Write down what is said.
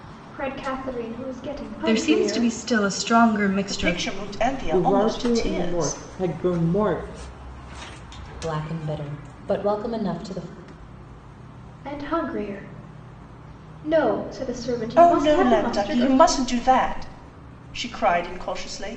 cried Catherine, who was getting hungrier. There seems to be still a stronger mixture. The picture moved Anthea almost to tears. Had grown more black and bitter, but welcome enough to the... And hungrier. No, said the servant. Oh, no, Lambda, you mustn't do that, she cried incautiously.